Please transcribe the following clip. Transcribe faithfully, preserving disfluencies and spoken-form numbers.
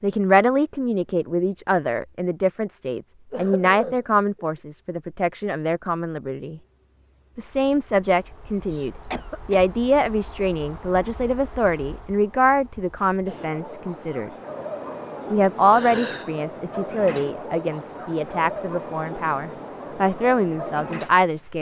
They can readily communicate with each other in the different states and unite their common forces for the protection of their common liberty. The same subject continued. The idea of restraining the legislative authority in regard to the common defense considered. We have already experienced its utility against the attacks of a foreign power, by throwing themselves into either scale.